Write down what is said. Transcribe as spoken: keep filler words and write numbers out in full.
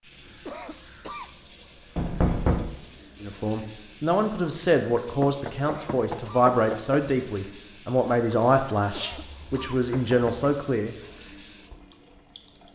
Uniform. No one could have said what caused the Count's voice to vibrate so deeply, and what made his eye flash, which was in general so clear.